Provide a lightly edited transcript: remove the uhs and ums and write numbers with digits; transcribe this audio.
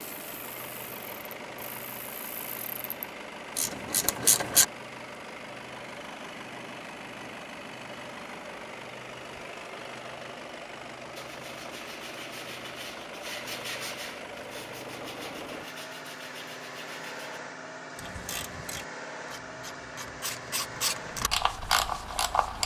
(no speech)